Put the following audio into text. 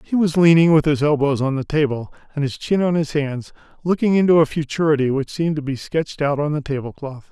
He was leaning with his elbows on the table and his chin on his hands, looking into a futurity which seemed to be sketched out on the tablecloth.